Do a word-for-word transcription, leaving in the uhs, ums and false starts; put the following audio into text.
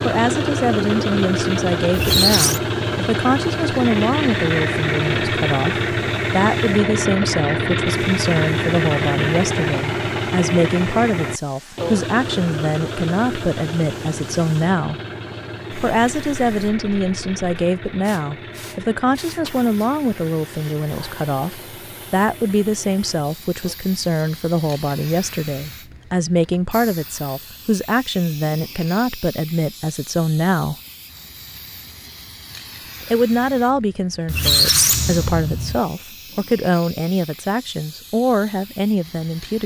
For as it is evident in the instance I gave but now, if the consciousness went along with the little finger when it was cut off, that would be the same self which was concerned for the whole body yesterday, as making part of itself, whose actions then it cannot but admit as its own now. For as it is evident in the instance I gave but now, if the consciousness went along with the little finger when it was cut off, that would be the same self which was concerned for the whole body yesterday, as making part of itself, whose actions then it cannot but admit as its own now. It would not at all be concerned for it as a part of itself, or could own any of its actions, or have any of them imputed